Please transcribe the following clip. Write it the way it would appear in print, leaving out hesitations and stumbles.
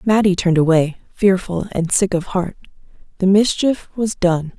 Maddie turned away, fearful and sick of heart. The mischief was done.